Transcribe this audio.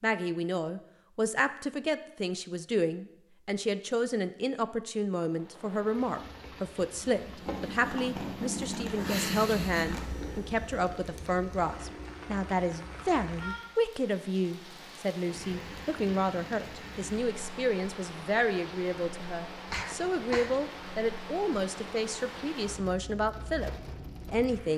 Maggie, we know, was apt to forget the things she was doing, and she had chosen an inopportune moment for her remark. Her foot slipped, but happily Mr. Stephen Guest held her hand and kept her up with a firm grasp. "Now that is very wicked of you," said Lucy, looking rather hurt. This new experience was very agreeable to her, so agreeable that it almost effaced her previous emotion about Philip. Anything